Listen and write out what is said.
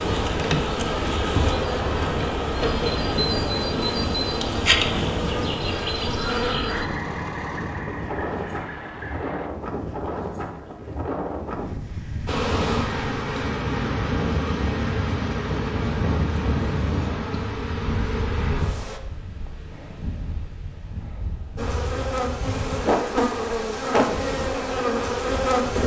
(no speech)